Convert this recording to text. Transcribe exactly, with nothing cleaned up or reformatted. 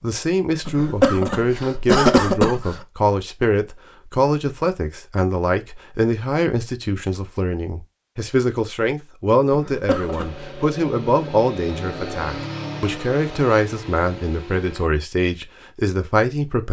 The same is true of the encouragement given to the growth of college spirit, college athletics, and the like in the higher institutions of learning. His physical strength, well known to everyone, put him above all danger of attack. Which characterizes man in the predatory stage is the fighting propensity